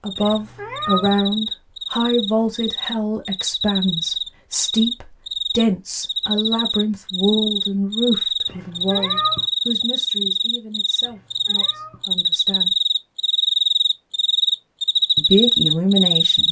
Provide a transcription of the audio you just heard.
Above, around, high-vaulted hell expands, steep, dense, a labyrinth walled and roofed with woe, whose mysteries even itself not understand. Big illumination.